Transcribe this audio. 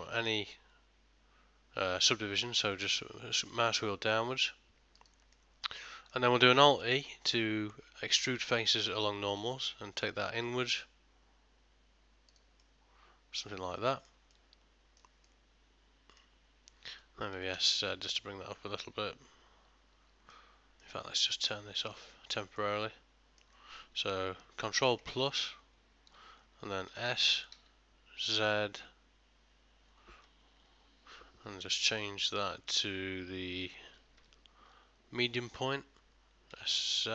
any subdivision, so just mouse wheel downwards, and then we'll do an Alt-E to extrude faces along normals and take that inwards, something like that. And maybe S just to bring that up a little bit. In fact, let's just turn this off temporarily. So Control plus and then S, Z, and just change that to the medium point, SZ.